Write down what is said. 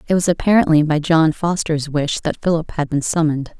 It was apparently by John Foster's wish that Philip had been summoned.